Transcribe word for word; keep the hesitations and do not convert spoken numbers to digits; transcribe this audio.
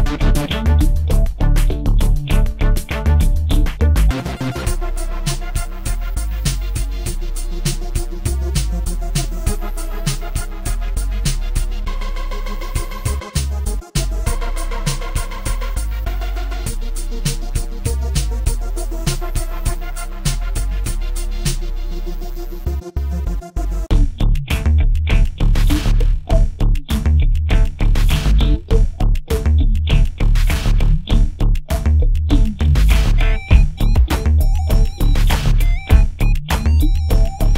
(no speech)